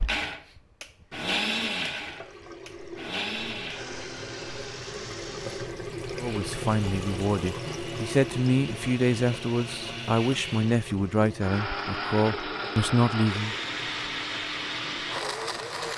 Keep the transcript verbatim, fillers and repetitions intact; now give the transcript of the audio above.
Always finally rewarded. He said to me a few days afterwards, "I wish my nephew would write, Alan. Of course, must not leave him."